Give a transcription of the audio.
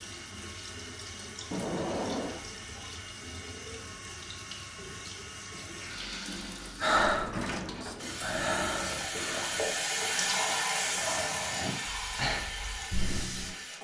(no speech)